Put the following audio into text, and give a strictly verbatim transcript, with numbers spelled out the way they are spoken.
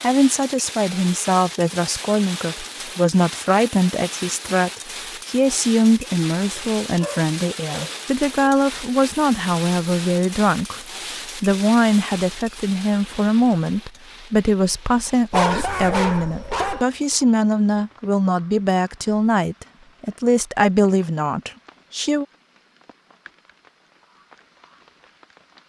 Having satisfied himself that Raskolnikov was not frightened at his threat, he assumed a mirthful and friendly air. Svidrigaïlov was not, however, very drunk. The wine had affected him for a moment, but it was passing off every minute. Sofya Semyonovna will not be back till night. At least I believe not. She